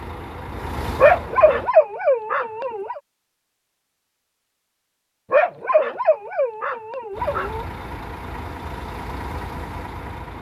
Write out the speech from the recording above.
(no speech)